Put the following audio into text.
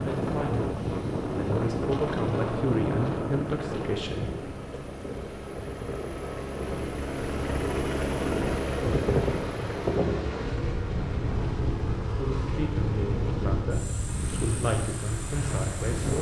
and is overcome by fury and intoxication. Sul scritto di Matt, sul battito, in sideways.